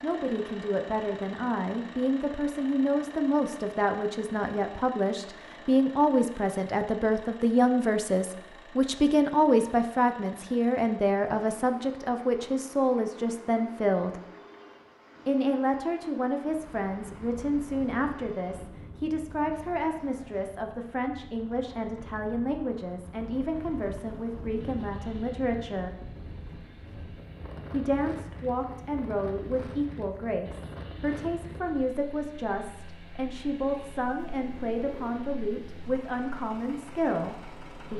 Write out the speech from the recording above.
Nobody can do it better than I, being the person who knows the most of that which is not yet published, being always present at the birth of the young verses, which begin always by fragments here and there of a subject of which his soul is just then filled. In a letter to one of his friends, written soon after this, he describes her as mistress of the French, English, and Italian languages, and even conversant with Greek and Latin literature. He danced, walked, and rode with equal grace. Her taste for music was just, and she both sung and played upon the lute with uncommon skill.